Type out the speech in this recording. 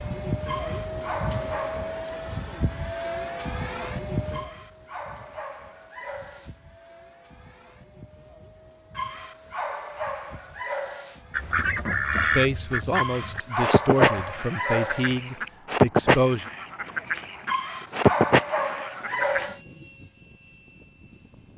Face was almost distorted from fatigue, exposure.